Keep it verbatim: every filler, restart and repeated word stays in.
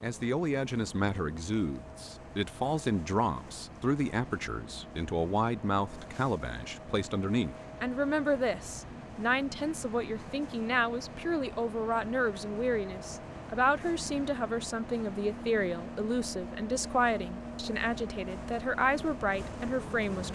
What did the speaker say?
As the oleaginous matter exudes, it falls in drops through the apertures into a wide-mouthed calabash placed underneath. And remember this, nine-tenths of what you're thinking now is purely overwrought nerves and weariness. About her seemed to hover something of the ethereal, elusive, and disquieting, and agitated, that her eyes were bright and her frame was